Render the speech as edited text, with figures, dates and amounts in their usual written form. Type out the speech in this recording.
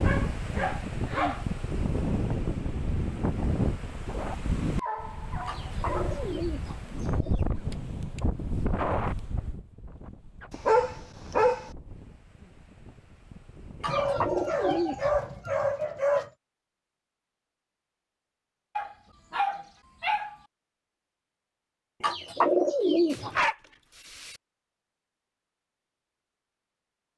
(no speech)